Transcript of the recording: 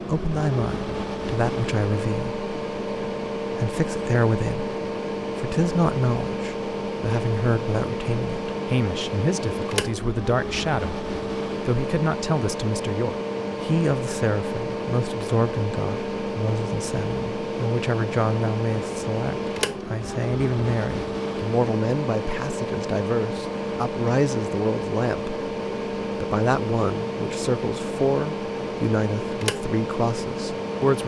Open thy mind to that which I reveal, and fix it there within, for 'tis not knowledge, but having heard without retaining it. Hamish and his difficulties were the dark shadow, though he could not tell this to Mr. York. He of the seraphim, most absorbed in God, Moses and Samuel, and whichever John thou mayest select, I say, and even Mary. Mortal men by passages diverse uprises the world's lamp, but by that one which circles 4 uniteth with 3 crosses. Words